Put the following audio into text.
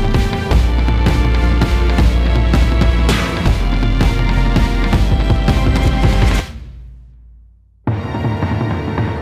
(no speech)